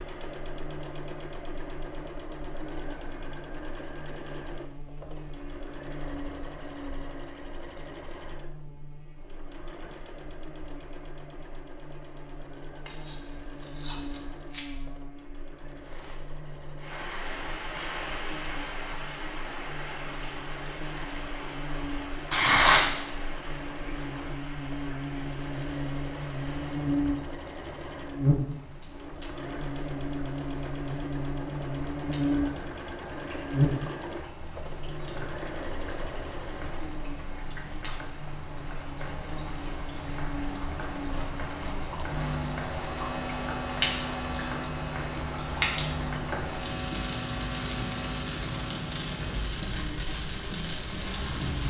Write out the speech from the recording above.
(no speech)